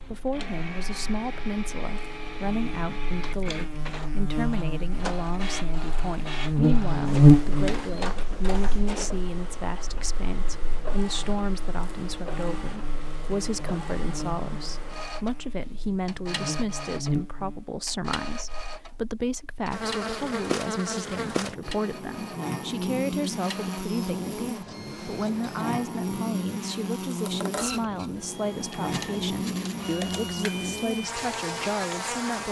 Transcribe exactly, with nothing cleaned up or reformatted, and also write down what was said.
Before him was a small peninsula, running out into the lake and terminating in a long sandy point. Meanwhile, the Great Lake, mimicking the sea in its vast expanse, and the storms that often swept over it, was his comfort and solace. Much of it he mentally dismissed as improbable surmise, but the basic facts were probably as Missus Darrant had reported them. She carried herself with a pretty dignity, but when her eyes met Pauline's, she looked as if she would smile in the slightest provocation, looked as if the slightest touch or jar would send that